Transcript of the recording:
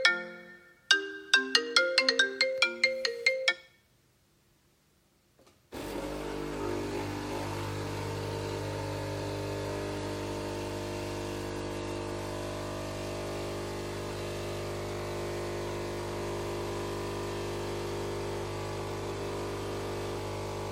(no speech)